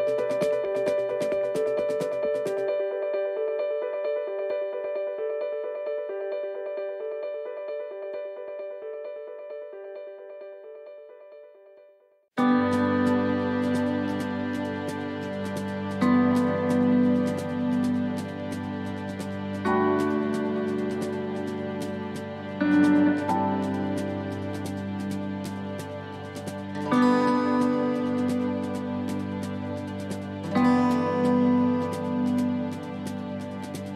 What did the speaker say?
(no speech)